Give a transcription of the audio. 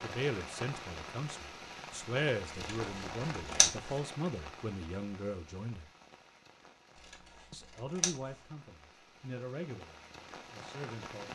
The bailiff sent by the council swears that you were in the Wonderland with a false mother when the young girl joined him. His elderly wife comforted him in an irregular way, a servant called